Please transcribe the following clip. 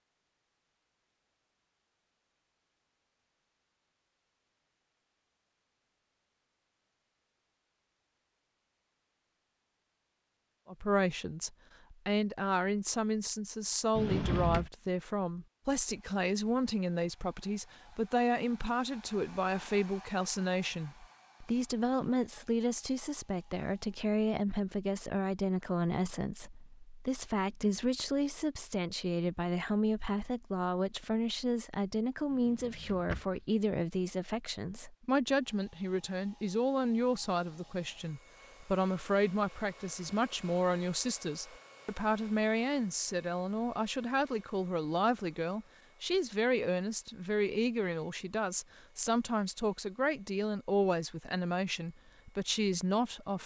Operations, and are in some instances solely derived therefrom. Plastic clay is wanting in these properties, but they are imparted to it by a feeble calcination. These developments lead us to suspect that urticaria and pemphigus are identical in essence. This fact is richly substantiated by the homeopathic law, which furnishes identical means of cure for either of these affections. My judgment, he returned, is all on your side of the question, but I'm afraid my practice is much more on your sister's. A part of Marianne's, said Eleanor. I should hardly call her a lively girl. She is very earnest, very eager in all she does, sometimes talks a great deal and always with animation, but she is not often